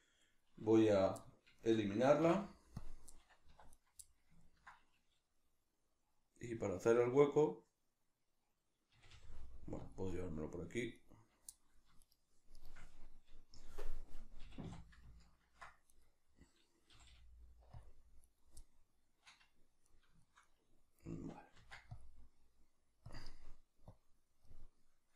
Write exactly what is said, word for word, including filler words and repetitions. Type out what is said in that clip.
Voy a eliminarla. Y para hacer el hueco, bueno, puedo llevármelo por aquí. Vale.